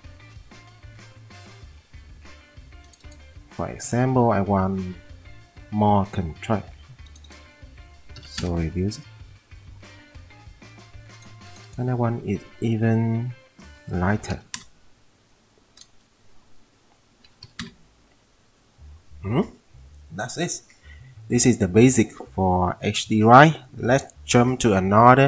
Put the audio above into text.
For example, I want more contrast, so reduce it. And I want it even lighter. That's it. This is the basic for HDRI. Let's jump to another